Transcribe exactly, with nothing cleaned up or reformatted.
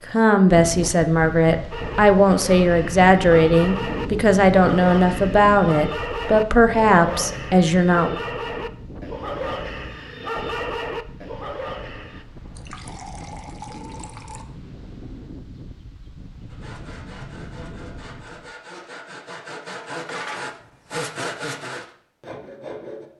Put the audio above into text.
"Come, Bessie," said Margaret. "I won't say you're exaggerating, because I don't know enough about it, but perhaps, as you're not..."